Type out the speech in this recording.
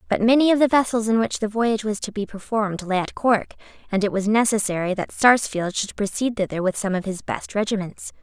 But many of the vessels in which the voyage was to be performed lay at Cork, and it was necessary that Sarsfield should proceed thither with some of his best regiments.